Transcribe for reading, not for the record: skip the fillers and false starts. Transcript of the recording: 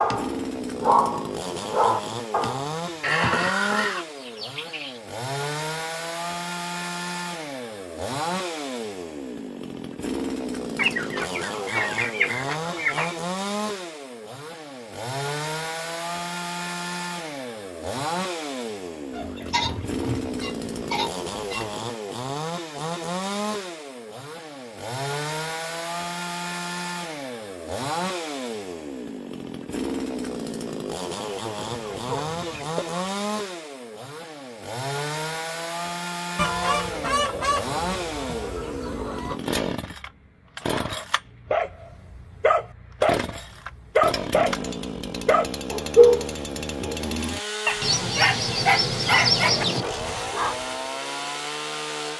(no speech)